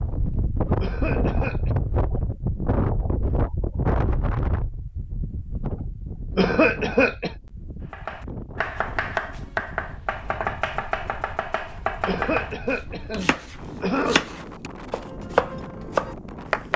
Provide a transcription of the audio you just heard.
(no speech)